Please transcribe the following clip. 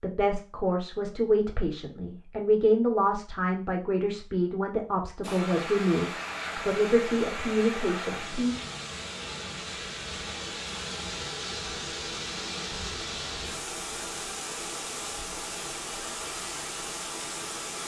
The best course was to wait patiently and regain the lost time by greater speed when the obstacle was removed. The liberty of communication ceased.